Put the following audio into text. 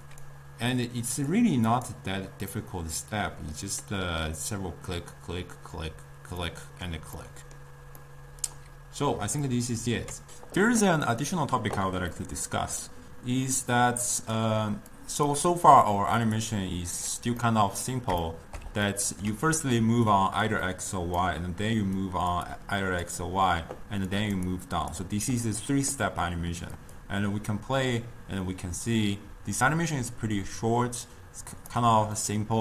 And it's really not that difficult step. It's just several click, and click. So I think this is it. There's an additional topic I would like to discuss. Is that so far our animation is still kind of simple. That you firstly move on either X or Y, and then you move on either X or Y, and then you move down. So this is a 3-step animation, and we can play and we can see this animation is pretty short. It's kind of simple.